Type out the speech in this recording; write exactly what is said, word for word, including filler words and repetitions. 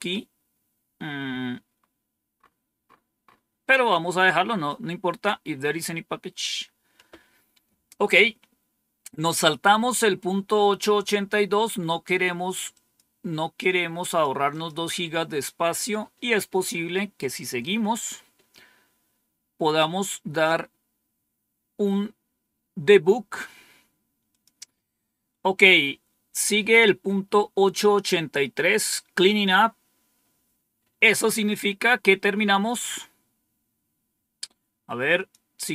aquí. Mm. Pero vamos a dejarlo, no, no importa. If there is any package. Ok. Nos saltamos el punto ocho ochenta y dos. No queremos, no queremos ahorrarnos dos gigas de espacio. Y es posible que si seguimos podamos dar un debug. Ok. Sigue el punto ocho ochenta y tres. Cleaning up. Eso significa que terminamos. A ver.